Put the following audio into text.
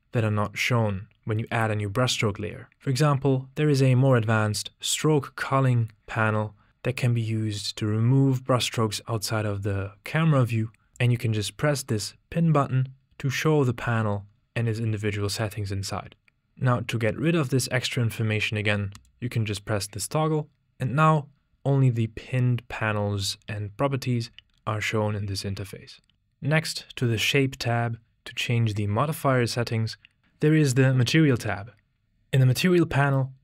that are not shown when you add a new brushstroke layer. For example, there is a more advanced stroke culling panel that can be used to remove brushstrokes outside of the camera view, and you can just press this pin button to show the panel and its individual settings inside. Now, to get rid of this extra information again, you can just press this toggle, and now only the pinned panels and properties are shown in this interface. Next, to the Shape tab to change the modifier settings, there is the Material tab. In the Material panel,